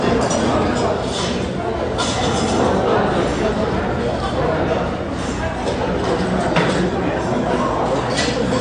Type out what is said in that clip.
(no speech)